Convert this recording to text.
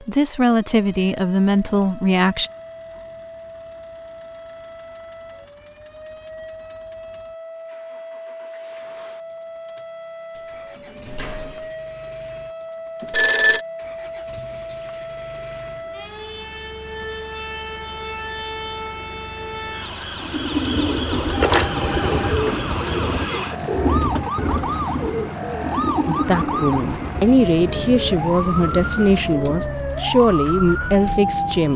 This relativity of the mental reaction that woman. At any rate, here she was and her destination was surely Elphic's chamber.